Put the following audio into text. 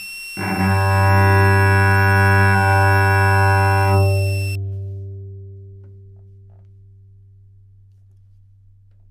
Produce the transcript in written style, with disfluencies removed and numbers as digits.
(no speech)